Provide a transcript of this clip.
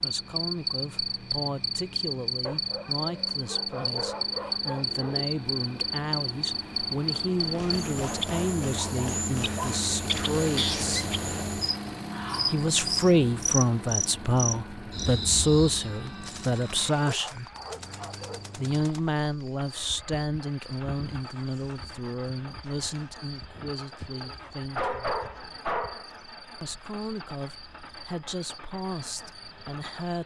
Raskolnikov particularly liked this place and the neighbouring alleys when he wandered aimlessly in the streets. He was free from that spell, that sorcery, that obsession. The young man left standing alone in the middle of the room, listened inquisitively, thinking. Raskolnikov had just passed and heard